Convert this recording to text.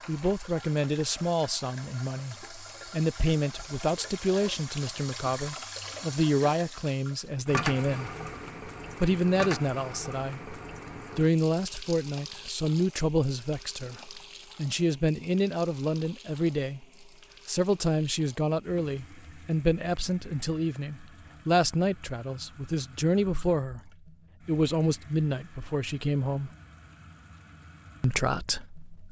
We both recommended a small sum in money, and the payment without stipulation to Mr. Micawber of the Uriah claims as they came in. "But even that is not all," said I. "During the last fortnight some new trouble has vexed her, and she has been in and out of London every day. Several times she has gone out early, and been absent until evening. Last night, Traddles, with this journey before her, it was almost midnight before she came home." Trot.